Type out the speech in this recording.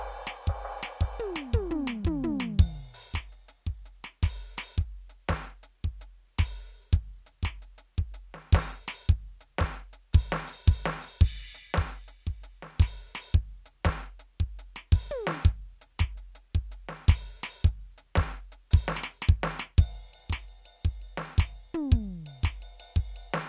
(no speech)